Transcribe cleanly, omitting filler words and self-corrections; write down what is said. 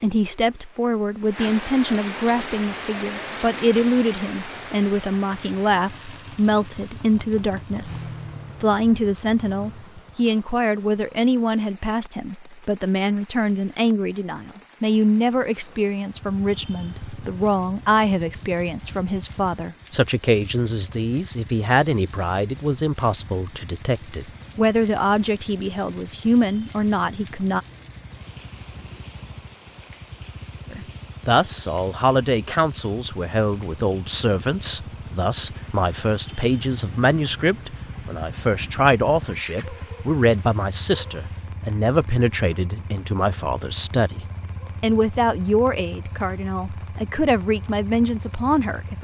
and he stepped forward with the intention of grasping the figure, but it eluded him, and with a mocking laugh, melted into the darkness. Flying to the sentinel, he inquired whether anyone had passed him, but the man returned in angry denial. "May you never experience from Richmond the wrong I have experienced from his father." Such occasions as these, if he had any pride, it was impossible to detect it. Whether the object he beheld was human or not, he could not. Thus all holiday councils were held with old servants. Thus my first pages of manuscript, when I first tried authorship, were read by my sister, and never penetrated into my father's study. And without your aid, Cardinal, I could have wreaked my vengeance upon her if